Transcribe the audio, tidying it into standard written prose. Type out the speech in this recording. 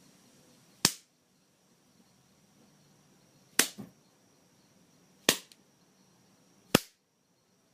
(no speech)